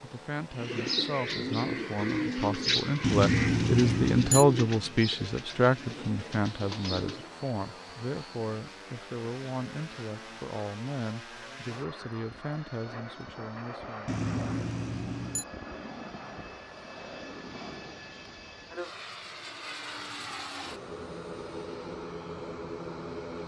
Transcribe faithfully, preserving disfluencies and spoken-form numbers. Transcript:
But the phantasm itself is not a form of the possible intellect. It is the intelligible species abstracted from the phantasm that is a form. Therefore, if there were one intellect for all men, the diversity of phantasms which are in this world.